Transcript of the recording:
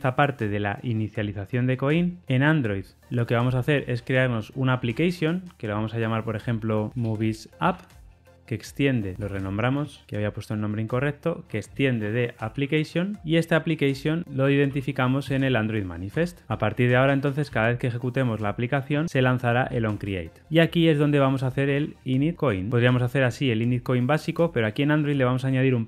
Esta parte de la inicialización de Coin, en Android lo que vamos a hacer es crearnos una application que lo vamos a llamar, por ejemplo, Movies App, que extiende, lo renombramos, que había puesto el nombre incorrecto, que extiende de application, y esta application lo identificamos en el Android Manifest. A partir de ahora, entonces, cada vez que ejecutemos la aplicación se lanzará el onCreate. Y aquí es donde vamos a hacer el init coin. Podríamos hacer así el init coin básico, pero aquí en Android le vamos a añadir un